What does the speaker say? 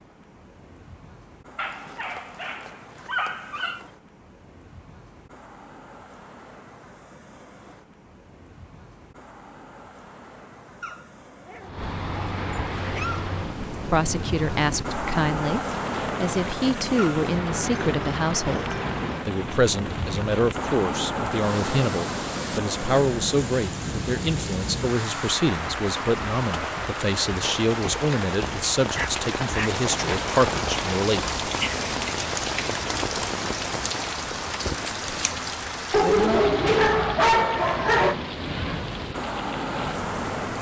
the prosecutor asked kindly, as if he too were in the secret of the household. They were present, as a matter of course, with the arm of Hannibal, but his power was so great that their influence over his proceedings was but nominal. The face of the shield was ornamented with subjects taken from the history of Carthage more lately.